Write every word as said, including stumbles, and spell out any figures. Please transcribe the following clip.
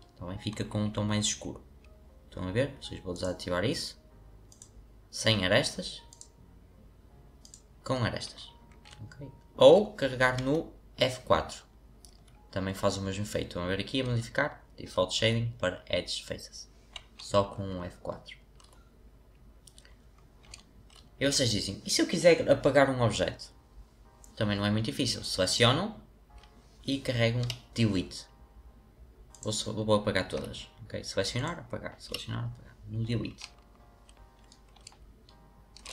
Também fica com um tom mais escuro. Estão a ver? Ou seja, vou desativar isso. Sem arestas. Com arestas. Okay. Ou carregar no F quatro. Também faz o mesmo efeito. Estão a ver aqui a modificar. Default Shading para Edge Faces. Só com o F quatro. E vocês dizem, e se eu quiser apagar um objeto? Também não é muito difícil. Selecionam e carregam Delete. Vou, vou apagar todas. Okay? Selecionar, apagar. Selecionar, apagar. No Delete.